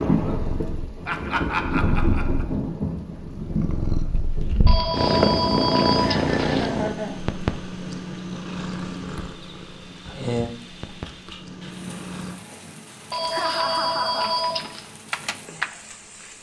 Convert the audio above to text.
(no speech)